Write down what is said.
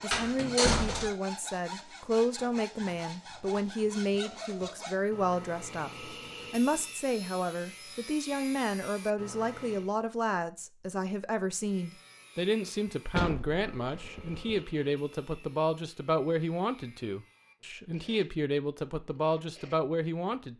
As Henry Ward Beecher once said, "Clothes don't make the man, but when he is made, he looks very well dressed up." I must say, however, that these young men are about as likely a lot of lads as I have ever seen. They didn't seem to pound Grant much, and he appeared able to put the ball just about where he wanted to.